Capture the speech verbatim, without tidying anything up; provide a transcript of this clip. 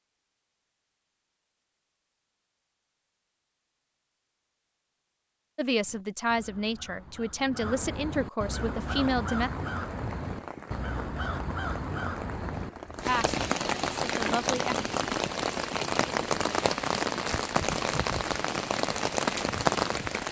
Oblivious of the ties of nature to attempt illicit intercourse with a female domestic. Ah, such a lovely act.